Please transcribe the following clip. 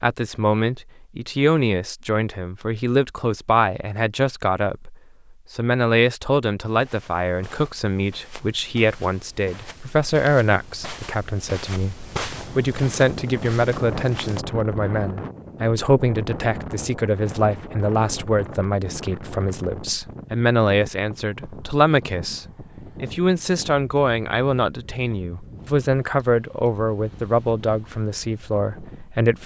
At this moment Eteoneus joined him, for he lived close by and had just got up. So Menelaus told him to light the fire and cook some meat, which he at once did. "Professor Aronnax," the captain said to me, "would you consent to give your medical attentions to one of my men? I was hoping to detect the secret of his life in the last words that might escape from his lips." And Menelaus answered, "Telemachus, if you insist on going, I will not detain you." It was then covered over with the rubble dug from the seafloor, and it